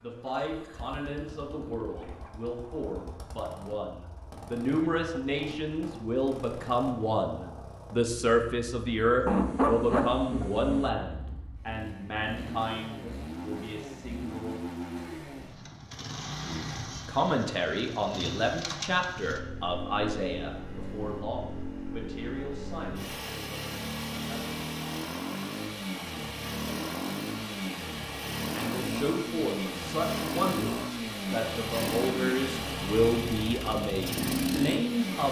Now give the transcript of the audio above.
The 5 continents of the world will form but one. The numerous nations will become one. The surface of the earth will become one land, and mankind will be a single. Commentary on the 11th chapter of Isaiah. Before long, material science. And will show forth such wonders that the beholders will be amazed. The name of